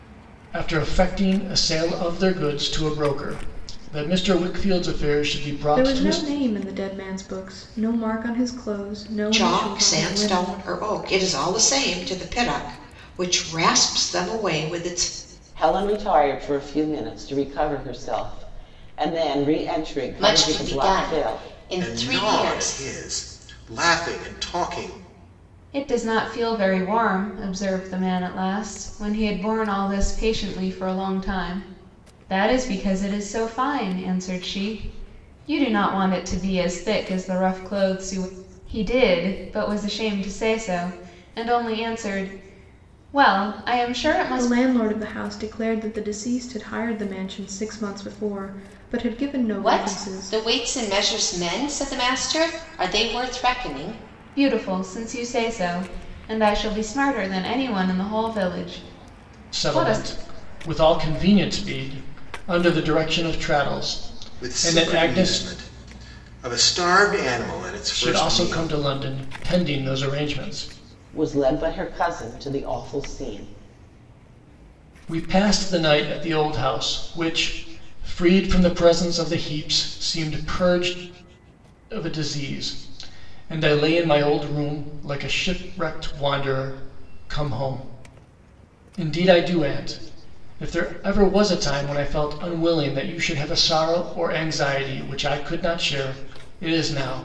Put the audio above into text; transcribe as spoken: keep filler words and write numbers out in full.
after effecting a sale of their goods to a broker, that Mister Wickfield's affairs should be brought to... There was no name in the dead man's books, no mark on his clothes, no... Chalk, sandstone, or oak, it is all the same to the pittock, which rasps them away with its... Helen retired for a few minutes to recover herself, and then re-entering, much to be done in and three years. His, laughing and talking. It does not feel very warm, observed the man at last, when he had borne all this patiently for a long time. That is because it is so fine, answered she. You do not want it to be as thick as the rough clothes you... He did, but was ashamed to say so, and only answered, Well, I am sure it must... The landlord of the house declared that the deceased had hired the mansion six months before, but had given no what? References. The weights and measures men, said the master, are they worth reckoning? Beautiful, since you say so, and I shall be smarter than anyone in the whole village. Settlement, with all convenient speed, under the direction of Traddles, with and that Agnes of a starved animal in its should first also meal. Come to London, pending those arrangements. Was led by her cousin to the awful scene. We passed the night at the old house, which, freed from the presence of the heaps, seemed purged of a disease, and I lay in my old room like a shipwrecked wanderer come home. Indeed I do, Aunt. If there ever was a time when I felt unwilling that you should have a sorrow or anxiety which I could not share, it is now.